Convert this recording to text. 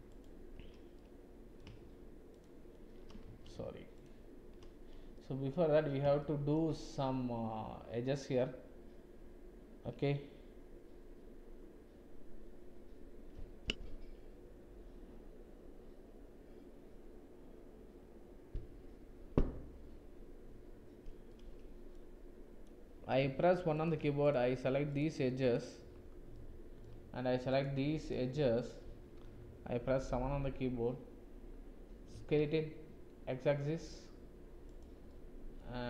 sorry. So before that we have to do some edges here. Okay, I press 1 on the keyboard, I select these edges and I select these edges, I press 7 on the keyboard, skeleton, x-axis